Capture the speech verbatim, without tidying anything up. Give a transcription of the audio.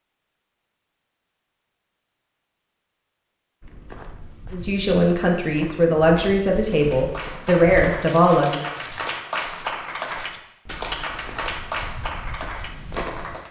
Is usual in countries where the luxuries of the table, the rarest of all luxuries.